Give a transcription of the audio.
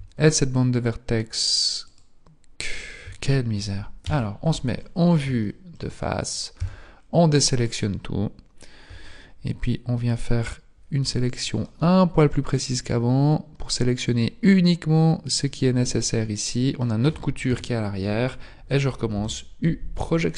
Et cette bande de vertex, quelle misère. Alors, on se met en vue de face, on désélectionne tout, et puis on vient faire une sélection un poil plus précise qu'avant, pour sélectionner uniquement ce qui est nécessaire ici. On a notre couture qui est à l'arrière, et je recommence U-projection.